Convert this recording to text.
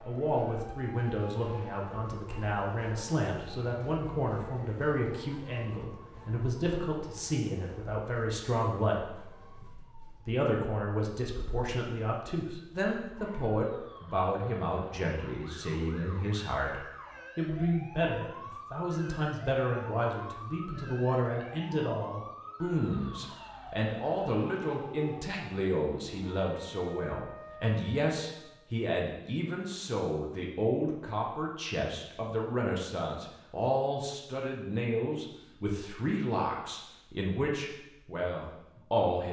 A wall with 3 windows looking out onto the canal ran aslant, so that one corner formed a very acute angle, and it was difficult to see in it without very strong light. The other corner was disproportionately obtuse. Then the poet bowed him out gently, saying in his heart, "It would be better, 1,000 times better and wiser, to leap into the water and end it all." And all the little intaglios he loved so well. And yes, he had even so the old copper chest of the Renaissance, all studded nails with 3 locks, in which, well, all